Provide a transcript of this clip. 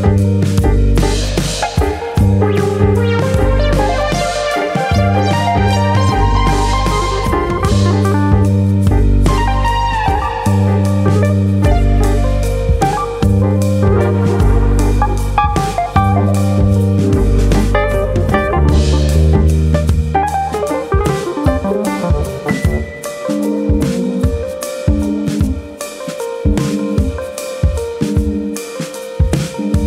(no speech)